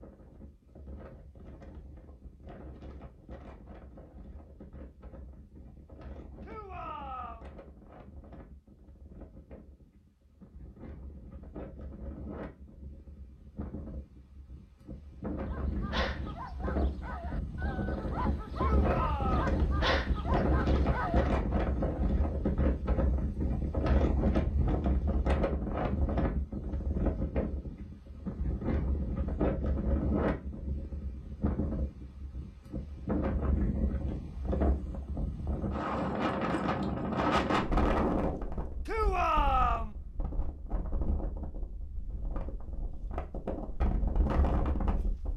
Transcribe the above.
(no speech)